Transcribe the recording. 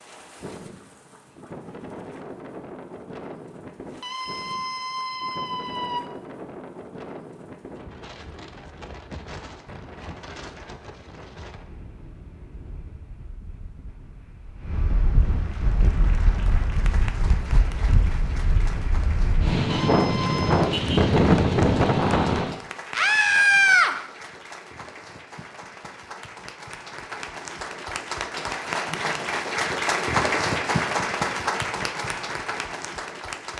(no speech)